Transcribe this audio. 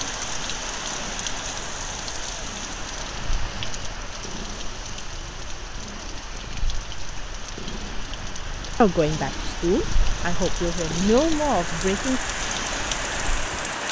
Going back to school. I hope you'll hear no more of breaking